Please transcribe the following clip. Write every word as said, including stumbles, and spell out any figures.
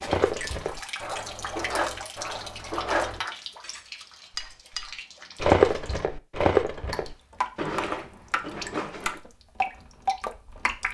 (no speech)